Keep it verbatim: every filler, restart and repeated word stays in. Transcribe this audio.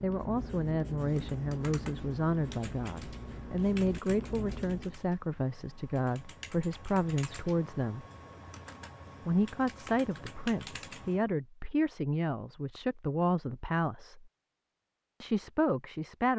They were also in admiration how Moses was honored by God, and they made grateful returns of sacrifices to God for his providence towards them. When he caught sight of the prince, he uttered piercing yells which shook the walls of the palace. As she spoke, she spat